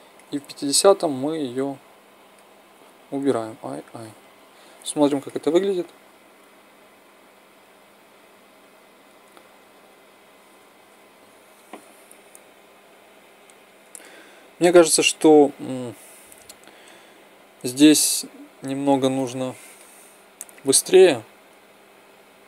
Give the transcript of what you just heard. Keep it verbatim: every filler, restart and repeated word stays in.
И в пятидесятом мы ее убираем. Ай-ай. Смотрим, как это выглядит. Мне кажется, что здесь немного нужно быстрее.